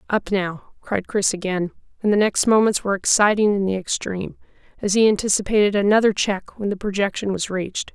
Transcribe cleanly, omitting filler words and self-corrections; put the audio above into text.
"Up now," cried Chris again, and the next moments were exciting in the extreme, as he anticipated another check when the projection was reached.